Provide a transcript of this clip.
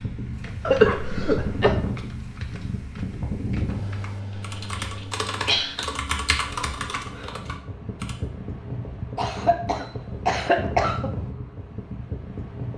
(no speech)